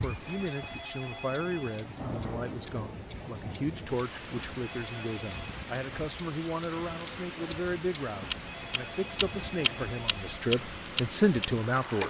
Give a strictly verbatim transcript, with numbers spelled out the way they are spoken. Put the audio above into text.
For a few minutes it shone fiery red, and then the light was gone, like a huge torch which flickers and goes out. I had a customer who wanted a rattlesnake with a very big rattle, and I fixed up a snake for him on this trip and sent it to him afterward.